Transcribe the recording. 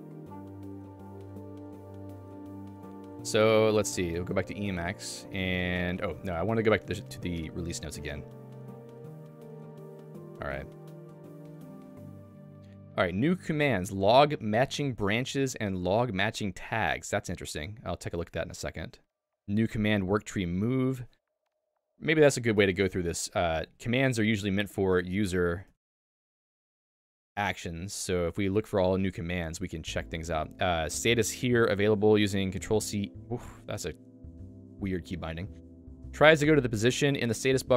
So let's see. We'll go back to Emacs and oh no, I want to go back to the release notes again. All right, new commands: log matching branches and log matching tags. That's interesting. I'll take a look at that in a second. New command work tree move. Maybe that's a good way to go through this. Commands are usually meant for user actions. So if we look for all new commands, we can check things out. Status here available using Control-C. Oof, that's a weird key binding. Tries to go to the position in the status buffer